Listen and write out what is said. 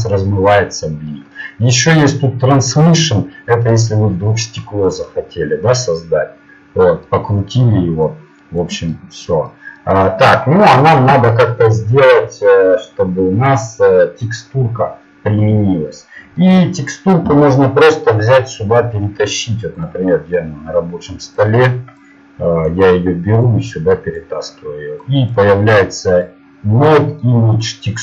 размывается блик. Еще есть тут Transmission, это если вы вдруг стекло захотели, да, создать. Вот, покрутили его, в общем, все. Так, ну а нам надо как-то сделать, чтобы у нас текстурка применилась. И текстурку можно просто взять сюда, перетащить. Вот, например, где она на рабочем столе. Я ее беру и сюда перетаскиваю. И появляется Node Image Texture.